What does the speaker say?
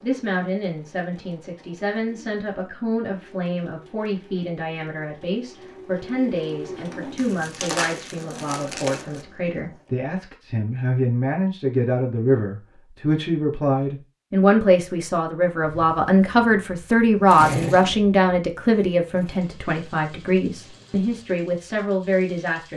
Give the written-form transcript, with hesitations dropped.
This mountain in 1767 sent up a cone of flame of 40 feet in diameter at base. For 10 days and for 2 months a wide stream of lava poured from its crater. They asked him how he had managed to get out of the river, to which he replied, "In one place we saw the river of lava uncovered for 30 rods and rushing down a declivity of from 10 to 25 degrees. In history, with several very disastrous